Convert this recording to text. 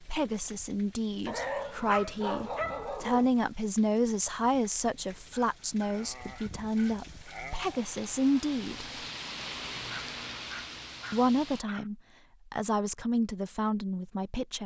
"Pegasus, indeed!" cried he, turning up his nose as high as such a flat nose could be turned up. "Pegasus, indeed! One other time, as I was coming to the fountain with my pitcher,